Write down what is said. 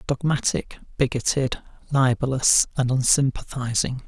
dogmatic, bigoted, libellous and unsympathising.